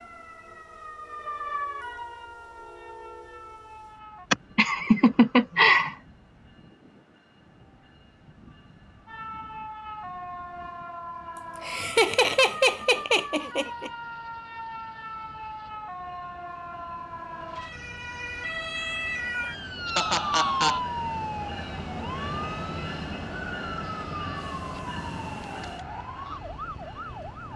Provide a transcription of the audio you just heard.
(no speech)